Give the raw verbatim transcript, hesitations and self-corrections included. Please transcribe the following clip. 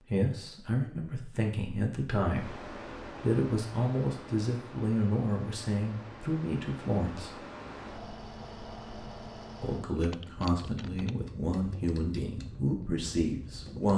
Yes, I remember thinking at the time that it was almost as if Leonora was saying through me to Florence, "Folk live constantly with one human being who perceives one